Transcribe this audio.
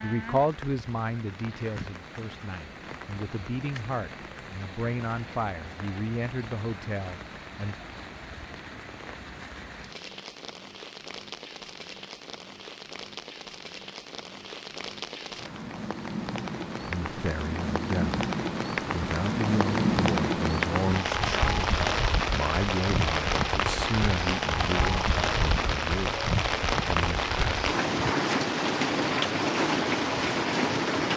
He recalled to his mind the details of the first night, and with a beating heart and a brain on fire, he re-entered the hotel and the Fairy of Death. Without the yellow dwarf and his orange shiny heart, my grandmother would soon have eaten more than I would.